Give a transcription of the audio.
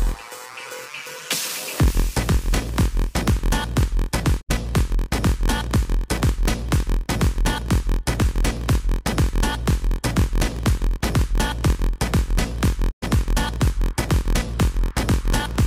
(no speech)